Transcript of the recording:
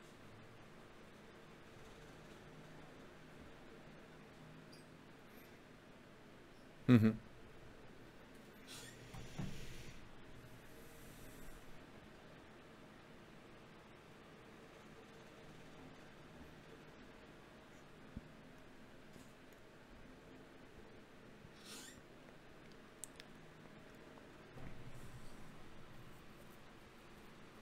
Hı hı.